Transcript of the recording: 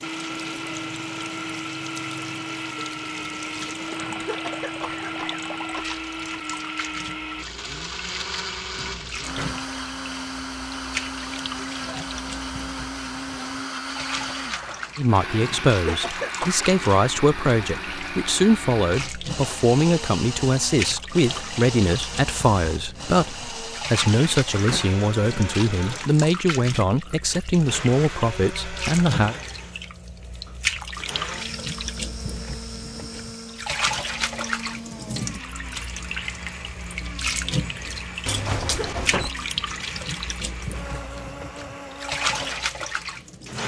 It might be exposed. This gave rise to a project, which soon followed, of forming a company to assist with readiness at fires. But, as no such Elysium was open to him, the Major went on accepting the smaller profits and the hat.